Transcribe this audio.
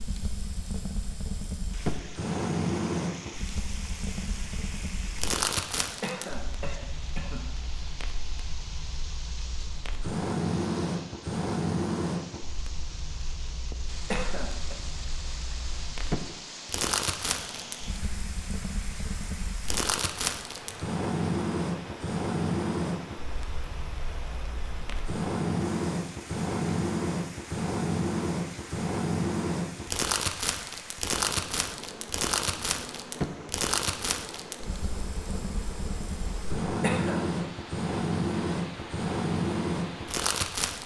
(no speech)